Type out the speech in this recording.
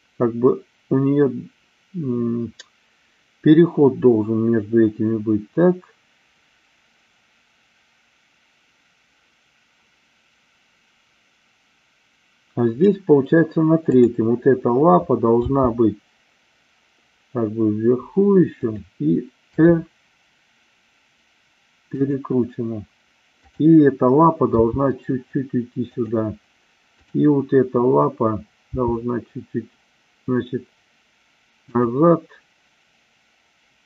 как бы у нее переход должен между этими быть. Так. А здесь получается на третьем. Вот эта лапа должна быть как бы вверху еще и перекручена. И эта лапа должна чуть-чуть уйти сюда. И вот эта лапа должна чуть-чуть, значит, назад.